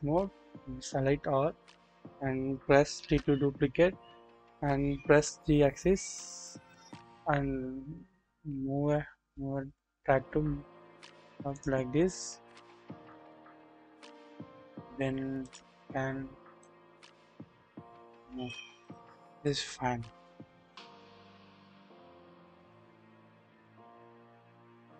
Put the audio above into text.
mode, select all and press T to duplicate and press the axis and move that to up like this. Then can move this fine.